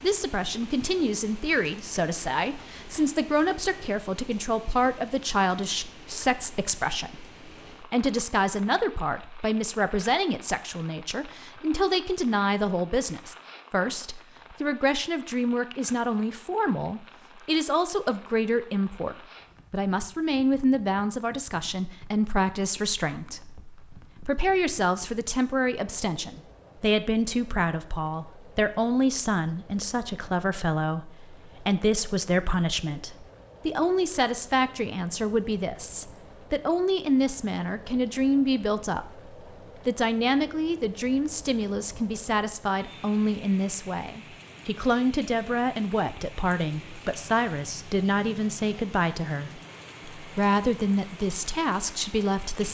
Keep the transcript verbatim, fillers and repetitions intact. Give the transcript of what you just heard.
This suppression continues in theory, so to say, since the grown-ups are careful to control part of the childish sex expression, and to disguise another part by misrepresenting its sexual nature until they can deny the whole business. First, the regression of dream work is not only formal, it is also of greater import. But I must remain within the bounds of our discussion and practice restraint. Prepare yourselves for the temporary abstention. They had been too proud of Paul, their only son and such a clever fellow, and this was their punishment. The only satisfactory answer would be this, that only in this manner can a dream be built up, that dynamically the dream stimulus can be satisfied only in this way. He clung to Deborah and wept at parting, but Cyrus did not even say goodbye to her. Rather than that this task should be left to the